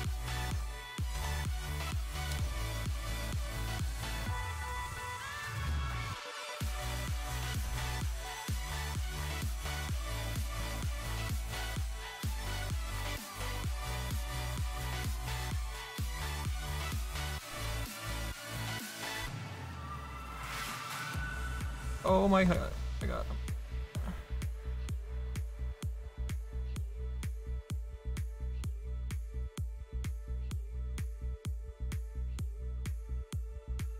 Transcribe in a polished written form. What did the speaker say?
Oh my god, I got him.